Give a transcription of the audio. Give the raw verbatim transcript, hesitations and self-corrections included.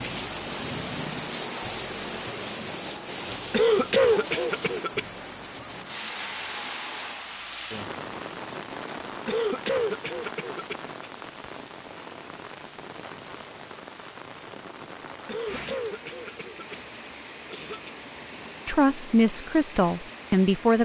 Trust Miss Crystal, and before the